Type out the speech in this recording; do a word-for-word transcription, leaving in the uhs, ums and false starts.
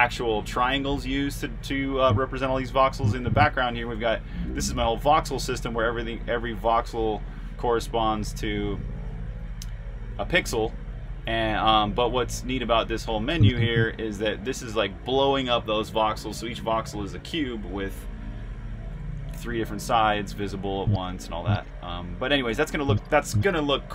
actual triangles used to, to uh, represent all these voxels. In the background here, we've got, this is my whole voxel system where everything, every voxel corresponds to a pixel. And um, but what's neat about this whole menu here is that this is like blowing up those voxels. So each voxel is a cube with three different sides visible at once and all that. Um, but anyways, that's gonna look that's gonna look